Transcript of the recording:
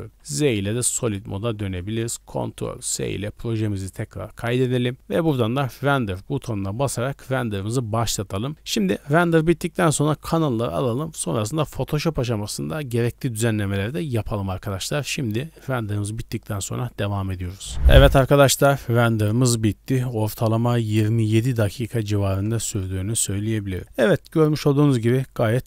Z ile de solid moda dönebiliriz. Ctrl S ile projemizi tekrar kaydedelim ve buradan da render butonuna basarak renderimizi başlatalım. Şimdi render bittikten sonra kanalları alalım. Sonrasında Photoshop aşamasında gerekli düzenlemeleri de yapalım arkadaşlar. Şimdi renderimiz bittikten sonra devam ediyoruz. Evet arkadaşlar, renderimiz bitti. Ortalama 27 dakika civarında sürdüğünü söyleyebilirim. Evet, görmüş olduğunuz gibi gayet